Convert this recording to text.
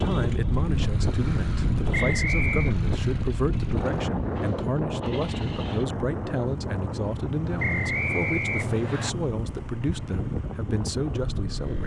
time admonish us to lament the devices of government should pervert the direction and tarnish the luster of those bright talents and exalted endowments for which the favored soils that produced them have been so justly celebrated.